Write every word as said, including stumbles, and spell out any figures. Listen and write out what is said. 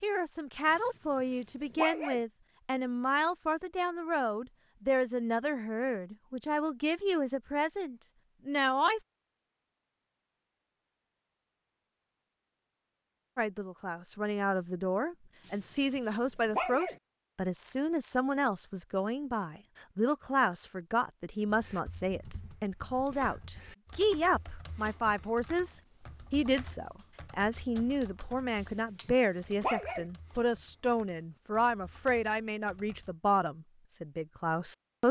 Here are some cattle for you to begin with, and a mile farther down the road there is another herd, which I will give you as a present. Now I," cried Little Klaus, running out of the door and seizing the host by the throat. But as soon as someone else was going by, Little Klaus forgot that he must not say it, and called out, "Gee up, my five horses!" He did so, as he knew the poor man could not bear to see a sexton. "Put a stone in, for I'm afraid I may not reach the bottom," said Big Klaus.